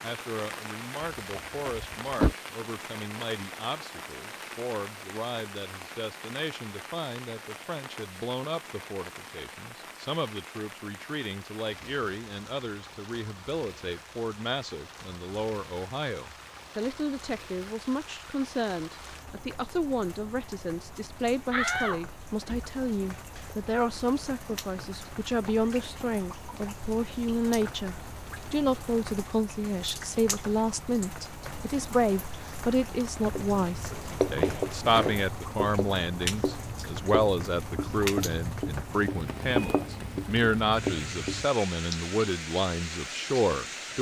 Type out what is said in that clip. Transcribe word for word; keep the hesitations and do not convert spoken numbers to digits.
After a remarkable forest march, overcoming mighty obstacles, Forbes arrived at his destination to find that the French had blown up the fortifications, some of the troops retreating to Lake Erie and others to rehabilitate Fort Massac and the lower Ohio. The little detective was much concerned at the utter want of reticence displayed by his colleague. "Must I tell you that there are some sacrifices which are beyond the strength of poor human nature? Do not go to the concierge save at the last minute. It is brave, but it is not wise." Okay. Stopping at the farm landings, as well as at the crude and infrequent hamlets, mere notches of settlement in the wooded lines of shore.